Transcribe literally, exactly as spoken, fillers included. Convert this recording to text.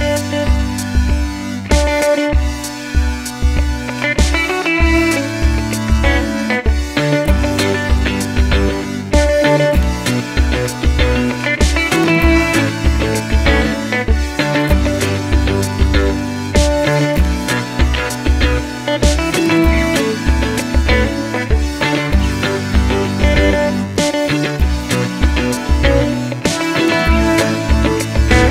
(no speech)